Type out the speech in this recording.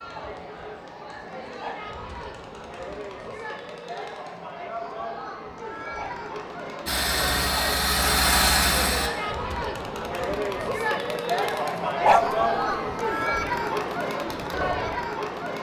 (no speech)